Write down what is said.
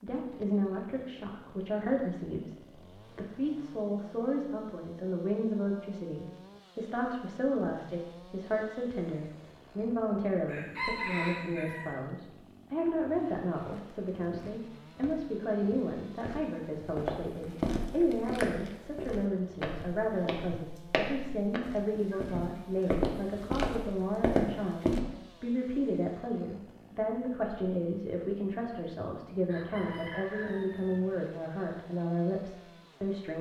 Death is an electric shock which our heart receives. The freed soul soars upwards on the wings of electricity. His thoughts were so elastic, his heart so tender, and involuntarily took one of the nearest flowers. I have not read that novel, said the counselor. It must be quite a new one that Heiberg has published lately. In reality, such remembrances are rather unpleasant. Every sin, every evil thought may, like a clock with alarm and chime, be repeated at pleasure. Then the question is if we can trust ourselves to give an account of every unbecoming word of our heart and on our lips, so strange.